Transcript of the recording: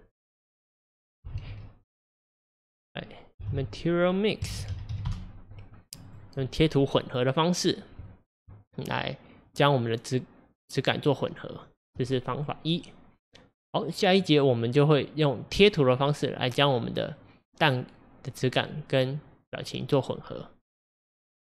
Material Mix， 用贴图混合的方式来将我们的质感做混合，这是方法1。好，下一节我们就会用贴图的方式来将我们的蛋的质感跟表情做混合。